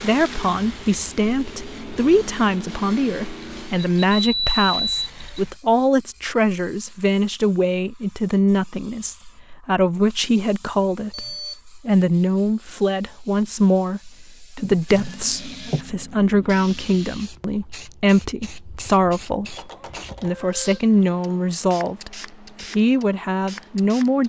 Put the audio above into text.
Thereupon he stamped 3 times upon the earth, and the magic palace with all its treasures vanished away into the nothingness out of which he had called it, and the gnome fled once more to the depths of his underground kingdom, empty, sorrowful, and the forsaken gnome resolved he would have no more